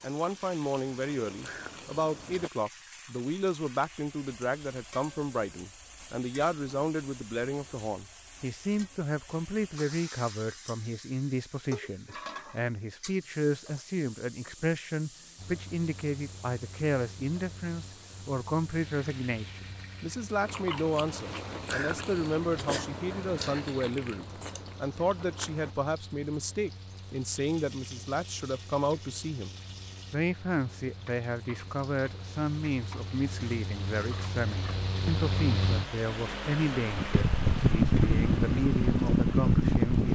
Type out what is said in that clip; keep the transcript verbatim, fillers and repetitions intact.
and one fine morning very early, about eight o'clock, the wheelers were backed into the drag that had come from Brighton, and the yard resounded with the blaring of the horn. He seemed to have completely recovered from his indisposition, and his features assumed an expression which indicated either careless indifference or complete resignation. Missus Latch made no answer, and Esther remembered how she hated her son to wear livery, and thought that she had perhaps made a mistake in saying that Missus Latch should have come out to see him. They fancy they have discovered some means of misleading their examiner into thinking that there was any danger of his being the medium of accomplishing